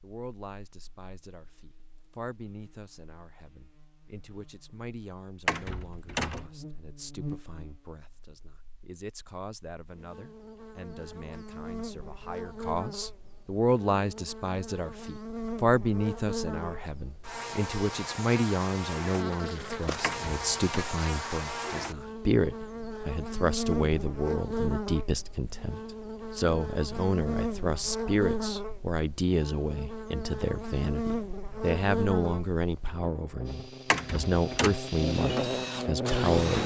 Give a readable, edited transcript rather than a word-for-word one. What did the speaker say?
The world lies despised at our feet, far beneath us and our heaven, into which its mighty arms are no longer tossed, and its stupefying breath does not. Is its cause that of another? And does mankind serve a higher cause? The world lies despised at our feet, far beneath us and our heaven, into which its mighty arms are no longer thrust, and its stupefying breath does not. Spirit, I had thrust away the world in the deepest contempt. So, as owner, I thrust spirits or ideas away into their vanity. They have no longer any power over me, as no earthly might has power